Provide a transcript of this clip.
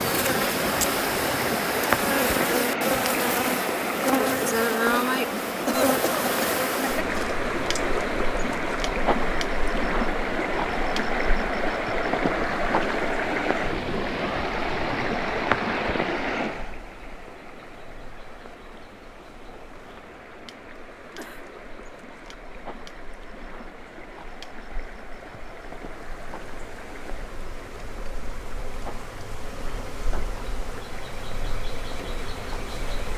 Is that an Almite?